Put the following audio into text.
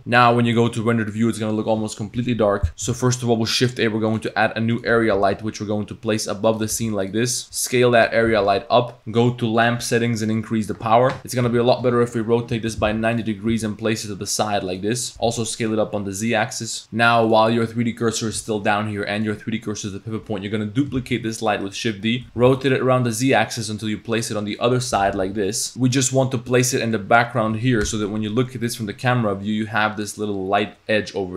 Now, when you go to render the view, it's going to look almost completely dark. So first of all, with Shift A, we're going to add a new area light, which we're going to place above the scene like this. Scale that area light up, go to lamp settings and increase the power. It's going to be a lot better if we rotate this by 90 degrees and place it to the side like this. Also scale it up on the Z axis. Now, while your 3D cursor is still down here and your 3D cursor is the pivot point, you're going to duplicate this light with Shift D. Rotate it around the Z axis until you place it on the other side like this. We just want to place it in the background here so that when you look at this from the camera view, you have this little light edge over